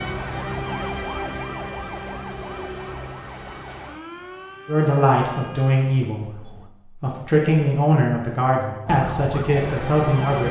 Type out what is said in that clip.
Your delight of doing evil, of tricking the owner of the garden, had such a gift of helping others